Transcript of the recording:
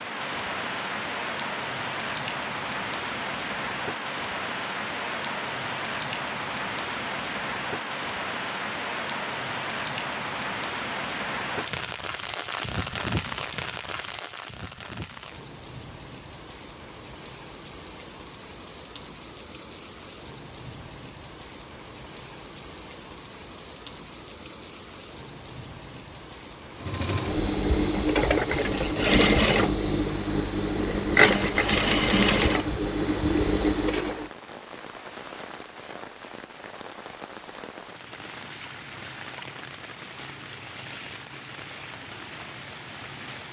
(no speech)